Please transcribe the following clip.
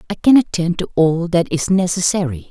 I cannot tend to all that is necessary.